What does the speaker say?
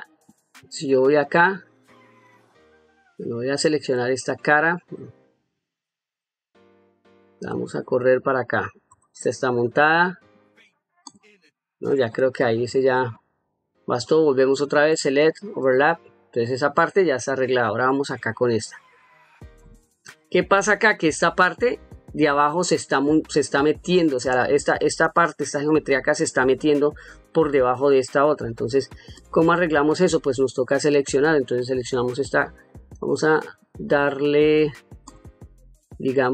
Si yo voy acá, bueno, voy a seleccionar esta cara. Vamos a correr para acá. Esta está montada. No, ya creo que ahí dice ya bastó. Volvemos otra vez, select, overlap. Entonces esa parte ya está arreglada. Ahora vamos acá con esta. ¿Qué pasa acá? Que esta parte de abajo se está metiendo. O sea, esta parte, esta geometría acá se está metiendo por debajo de esta otra. Entonces, ¿cómo arreglamos eso? Pues nos toca seleccionar. Entonces seleccionamos esta. Vamos a darle, digamos,